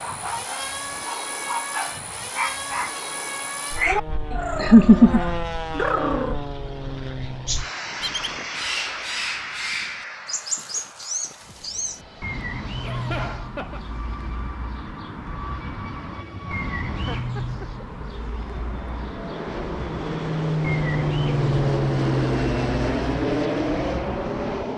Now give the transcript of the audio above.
(no speech)